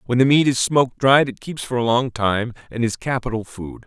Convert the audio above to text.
When the meat is smoke-dried, it keeps for a long time and is capital food.